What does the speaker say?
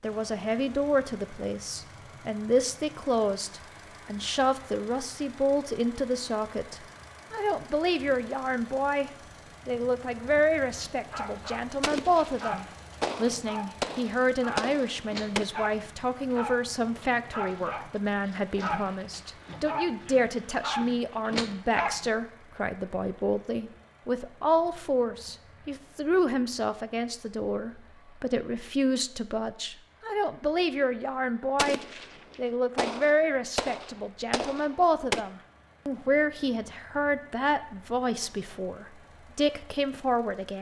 There was a heavy door to the place, and this they closed, and shoved the rusty bolt into the socket. "I don't believe your yarn, boy. They look like very respectable gentlemen, both of them." Listening, he heard an Irishman and his wife talking over some factory work the man had been promised. "Don't you dare to touch me, Arnold Baxter," cried the boy boldly. With all force, he threw himself against the door, but it refused to budge. "I don't believe your yarn, boy. They look like very respectable gentlemen, both of them." Where he had heard that voice before, Dick came forward again.